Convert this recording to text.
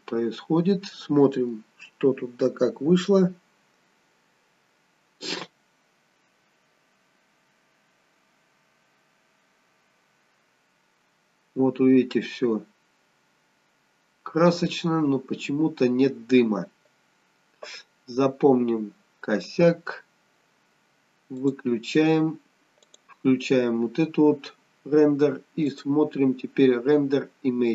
происходит. Смотрим, что тут да как вышло. Вот вы видите, все красочно, но почему-то нет дыма. Запомним косяк. Выключаем. Включаем вот эту вот рендер и смотрим теперь рендер image.